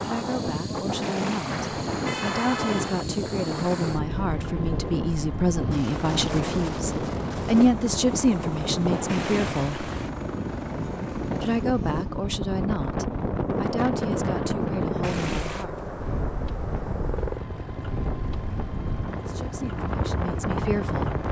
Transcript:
Should I go back, or should I not? I doubt he has got too great a hold on my heart for me to be easy presently, if I should refuse; and yet this gipsy information makes me fearful. Should I go back, or should I not? I doubt he has got too great a hold on my heart. This gipsy information makes me fearful.